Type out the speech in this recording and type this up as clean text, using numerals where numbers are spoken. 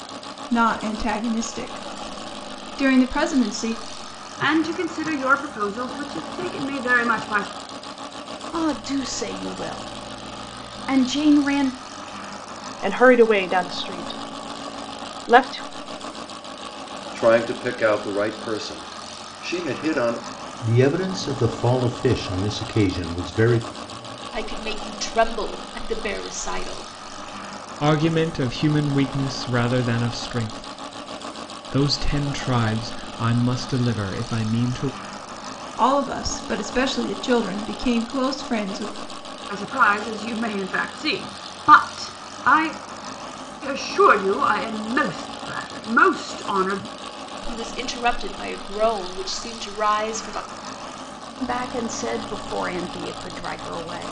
not antagonistic. During the presidency, and to consider your proposals, which have taken me very much by... Oh, do say you will. And Jane ran... and hurried away down the street. Left... trying to pick out the right person. She had hit on... The evidence of the fall of fish on this occasion was very... I could make you tremble at the bare recital. Argument of human weakness rather than of strength. Those 10 tribes I must deliver if I mean to... All of us, but especially the children, became close friends with... A surprise, as you may in fact see. But I assure you I am most flattered, most honored. He was interrupted by a groan which seemed to rise from a... back and said before Anthea could drag her away.